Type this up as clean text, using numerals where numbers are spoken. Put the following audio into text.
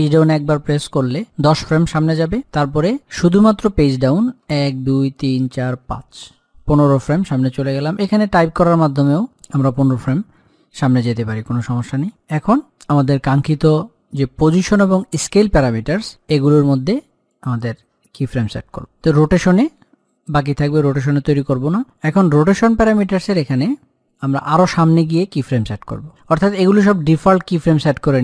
Page down একবার press করলে 10 frame সামনে যাবে, তারপরে শুধুমাত্র পেজ ডাউন 1 2 3 4 5 15 ফ্রেম সামনে চলে গেলাম। এখানে টাইপ করার মাধ্যমেও আমরা 15 ফ্রেম সামনে যেতে পারি, কোনো সমস্যা নেই। এখন আমাদের কাঙ্ক্ষিত যে পজিশন এবং স্কেল প্যারামিটারস এগুলোর মধ্যে আমাদের কি ফ্রেম সেট করব। তো রোটেশনে বাকি থাকবে, রোটেশনে তৈরি করব না। এখন রোটেশন প্যারামিটারসের এখানে আমরা আরো সামনে গিয়ে কি ফ্রেম সেট করব, অর্থাৎ এগুলো সব ডিফল্ট কি ফ্রেম সেট করে